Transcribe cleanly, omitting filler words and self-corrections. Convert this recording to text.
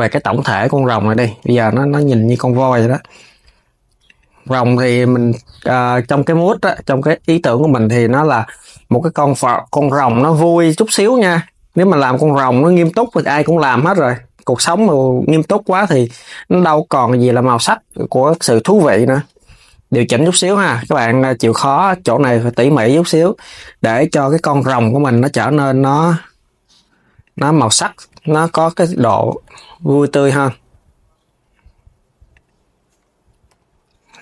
về cái tổng thể con rồng này đi. Bây giờ nó nhìn như con voi vậy đó. Rồng thì mình trong cái mood á, trong cái ý tưởng của mình thì nó là một cái con rồng nó vui chút xíu nha. Nếu mà làm con rồng nó nghiêm túc thì ai cũng làm hết rồi. Cuộc sống mà nghiêm túc quá thì nó đâu còn gì là màu sắc của sự thú vị nữa. Điều chỉnh chút xíu ha, các bạn chịu khó chỗ này phải tỉ mỉ chút xíu để cho cái con rồng của mình nó trở nên nó màu sắc, nó có cái độ vui tươi hơn.